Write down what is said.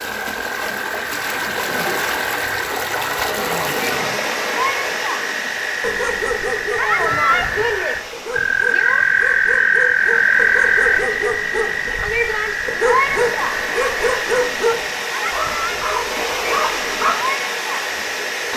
(no speech)